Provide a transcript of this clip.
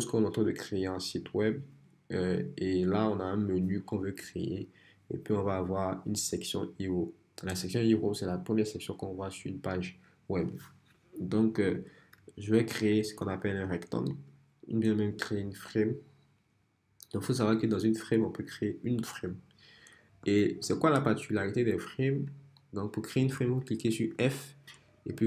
qu'on est en train de créer un site web et là on a un menu qu'on veut créer et puis on va avoir une section Hero. La section Hero, c'est la première section qu'on voit sur une page web. Donc je vais créer ce qu'on appelle un rectangle ou bien même créer une frame. Donc il faut savoir que dans une frame on peut créer une frame. Et c'est quoi la particularité des frames? Donc pour créer une frame, vous cliquez sur F et puis